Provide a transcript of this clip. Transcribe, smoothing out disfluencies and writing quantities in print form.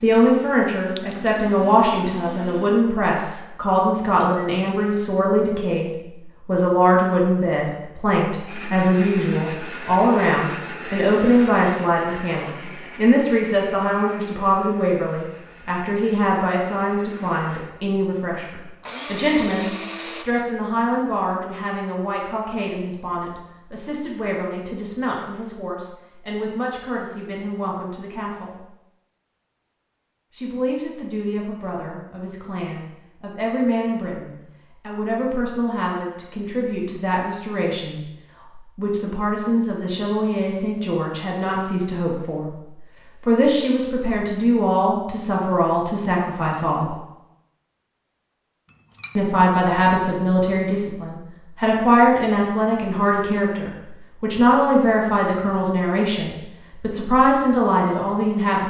The only furniture, excepting a washing tub and a wooden press, called in Scotland an ambry, sorely decayed, was a large wooden bed, planked, as is usual, all around, and opening by a sliding panel. In this recess the Highlanders deposited Waverley, after he had by signs declined any refreshment. A gentleman, dressed in the Highland garb and having a white cockade in his bonnet, assisted Waverley to dismount from his horse, and with much courtesy bid him welcome to the castle. She believed it the duty of her brother, of his clan, of every man in Britain, at whatever personal hazard, to contribute to that restoration which the partisans of the Chevalier St. George had not ceased to hope for. For this she was prepared to do all, to suffer all, to sacrifice all. Dignified by the habits of military discipline, had acquired an athletic and hardy character, which not only verified the colonel's narration, but surprised and delighted all the inhabitants